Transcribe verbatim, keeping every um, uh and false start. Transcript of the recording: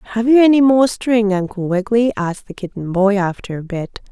"Have you any more string, Uncle Wiggily?" asked the kitten boy after a bit.